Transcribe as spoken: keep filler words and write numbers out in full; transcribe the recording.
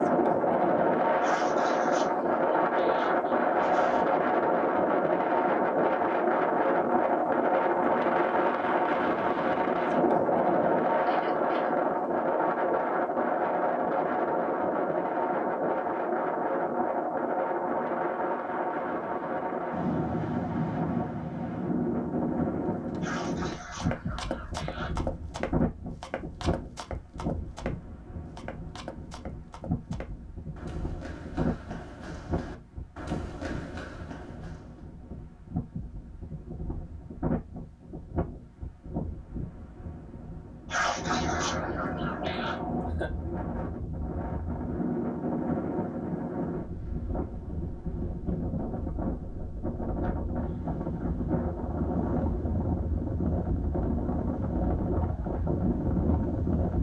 (no speech)